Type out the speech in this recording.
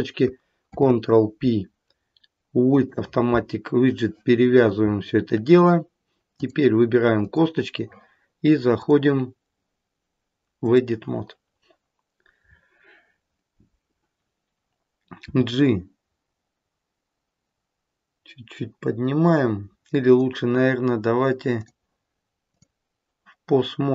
Ctrl-P, With Automatic Widget, перевязываем все это дело. Теперь выбираем косточки и заходим в Edit Mode. G чуть-чуть поднимаем, или лучше, наверное, давайте в Pose Mode.